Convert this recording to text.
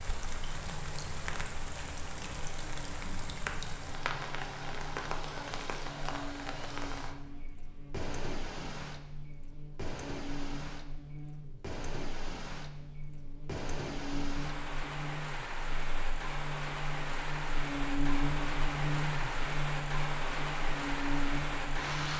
(no speech)